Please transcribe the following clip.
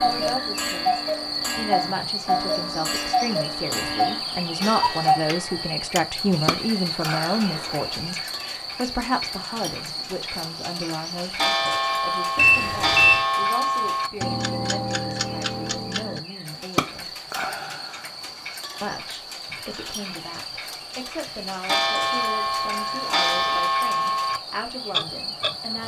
Inasmuch as he took himself extremely seriously, and was not one of those who can extract humor even from their own misfortunes, was perhaps the hardest which comes under our notice. But his system was also experiencing mental disparity with no mean age. Much, if it came to that, except the knowledge that he lived some 2 hours by train out of London, and that